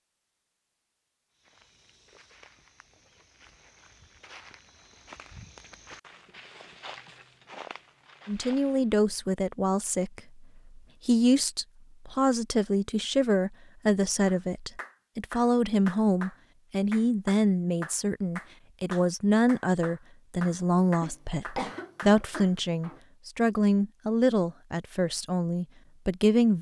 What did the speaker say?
Continually dose with it while sick. He used positively to shiver at the sight of it. It followed him home, and he then made certain it was none other than his long-lost pet. Without flinching, struggling a little at first only, but giving